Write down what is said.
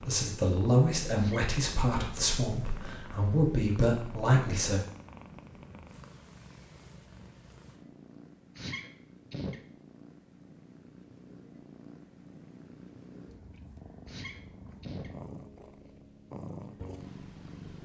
This is the lowest and wettest part of the swamp, and would be but likely so.